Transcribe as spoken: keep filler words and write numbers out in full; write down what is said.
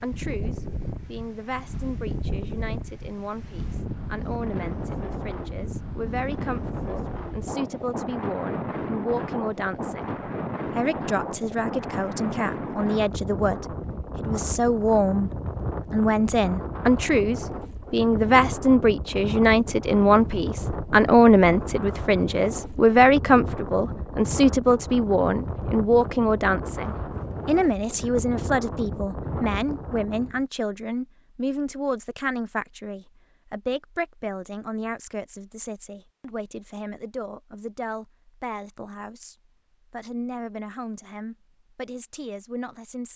and truth, being the vest and breeches united in one piece, and ornamented with fringes, were very comfortable and suitable to be worn in walking or dancing. Eric dropped his ragged coat and cap on the edge of the wood, it was so warm, and went in. And truth, being the vest and breeches united in one piece, and ornamented with fringes, were very comfortable and suitable to be worn in walking or dancing. In a minute he was in a flood of people, men, women, and children, moving towards the canning factory, a big brick building on the outskirts of the city. Had waited for him at the door of the dull, bare little house, that had never been a home to him, but his tears would not let him